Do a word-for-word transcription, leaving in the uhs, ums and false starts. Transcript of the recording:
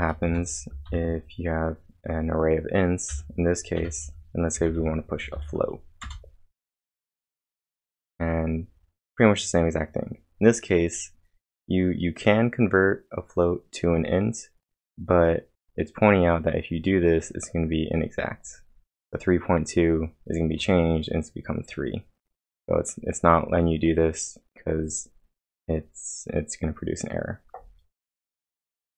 happens if you have an array of ints, in this case, and let's say we want to push a float. And pretty much the same exact thing. In this case, you, you can convert a float to an int, but it's pointing out that if you do this, it's going to be inexact. The three point two is going to be changed and it's become three. So it's, it's not letting you do this because it's, it's going to produce an error.